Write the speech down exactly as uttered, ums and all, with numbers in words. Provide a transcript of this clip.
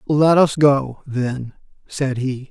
"Let us go, then," said he.